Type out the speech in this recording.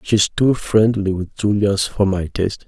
She's too friendly with Julius for my taste.